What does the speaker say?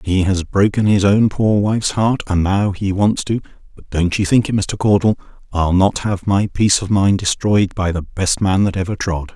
He has broken his own poor wife's heart, and now he wants to. But don't you think it, Mr. Caudle. I'll not have my peace of mind destroyed by the best man that ever trod."